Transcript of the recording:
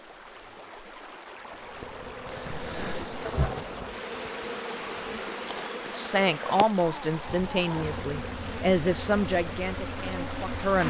sank almost instantaneously, as if some gigantic hand plucked her